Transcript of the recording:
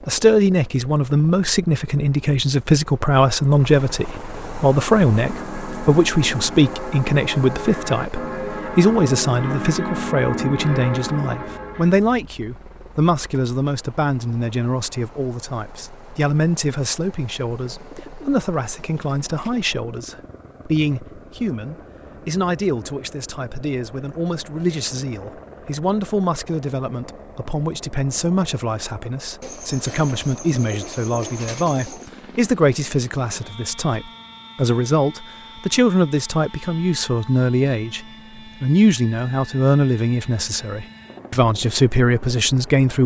A sturdy neck is one of the most significant indications of physical prowess and longevity, while the frail neck, of which we shall speak in connection with the fifth type, is always a sign of the physical frailty which endangers life. When they like you, the musculars are the most abandoned in their generosity of all the types. The alimentive has sloping shoulders, and the thoracic inclines to high shoulders. Being human is an ideal to which this type adheres with an almost religious zeal. His wonderful muscular development, upon which depends so much of life's happiness, since accomplishment is measured so largely thereby, is the greatest physical asset of this type. As a result, the children of this type become useful at an early age, and usually know how to earn a living if necessary. The advantage of superior positions gained through